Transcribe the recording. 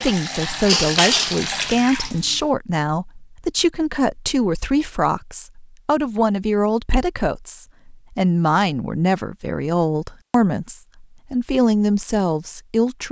Things are so delightfully scant and short now that you can cut 2 or 3 frocks out of one of your old petticoats, and mine were never very old. And feeling themselves ill treated